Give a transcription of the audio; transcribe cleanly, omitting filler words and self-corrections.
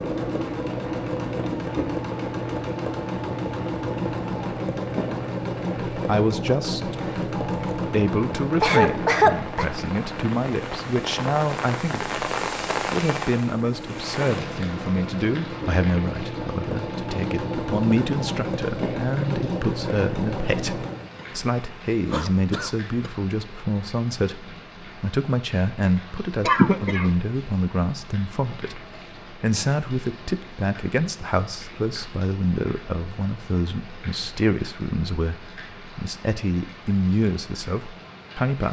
I was just able to refrain from pressing it to my lips, which now, I think, would have been a most absurd thing for me to do. I have no right, however, to take it upon me to instruct her, and it puts her in a pet. Slight haze made it so beautiful just before sunset. I took my chair and put it out of the window upon the grass, then followed it, and sat with it tipped back against the house, close by the window of one of those mysterious rooms where Miss Etty immures herself. Tiny